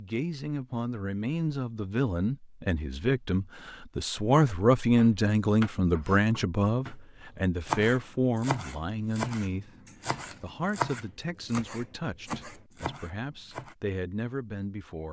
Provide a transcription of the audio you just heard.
Gazing upon the remains of the villain and his victim, the swarth ruffian dangling from the branch above, and the fair form lying underneath, the hearts of the Texans were touched, as perhaps they had never been before.